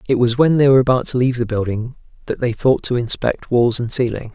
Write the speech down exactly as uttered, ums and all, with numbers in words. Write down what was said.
It was when they were about to leave the building that they thought to inspect walls and ceiling.